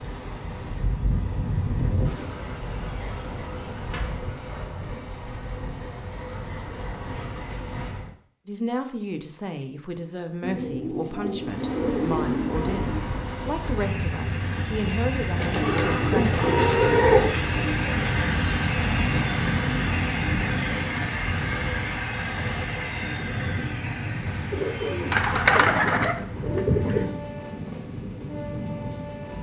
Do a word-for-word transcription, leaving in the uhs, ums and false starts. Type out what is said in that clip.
It is now for you to say if we deserve mercy or punishment, life or death. Like the rest of us, he inherited a handful of property.